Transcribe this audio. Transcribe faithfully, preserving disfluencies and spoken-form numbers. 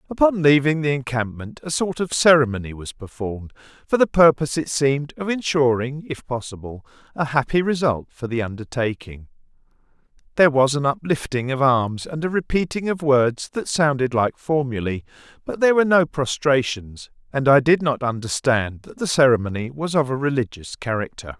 Upon leaving the encampment, a sort of ceremony was performed, for the purpose, it seemed, of ensuring, if possible, a happy result for the undertaking. There was an uplifting of arms and a repeating of words that sounded like formulae, but there were no prostrations, and I did not understand that the ceremony was of a religious character.